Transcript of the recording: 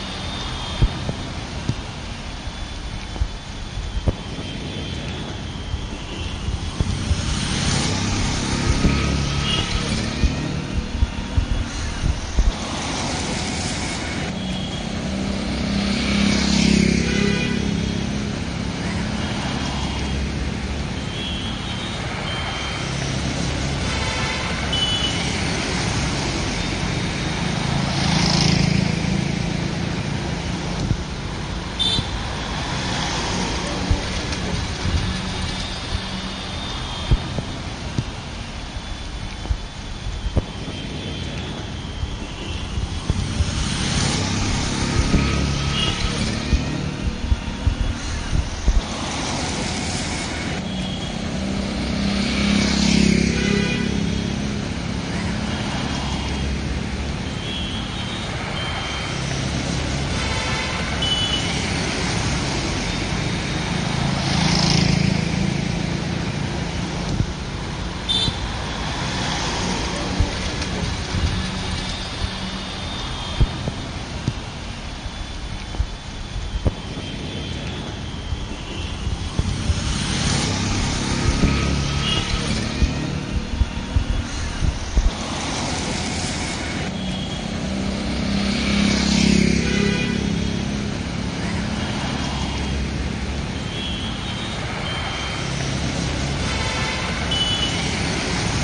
(no speech)